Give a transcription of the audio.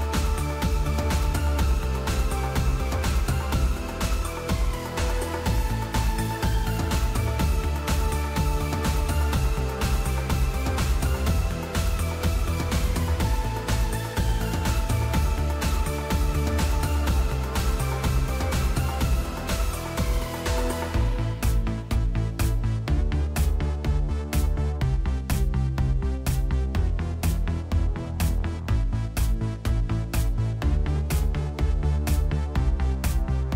(no speech)